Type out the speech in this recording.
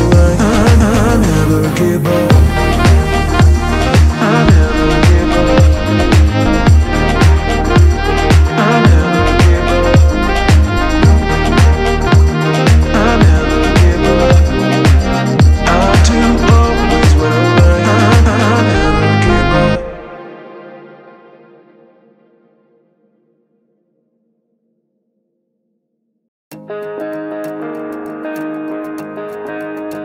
I never give up. I never give up. I never give up. I never give up. I do always win. I never give up.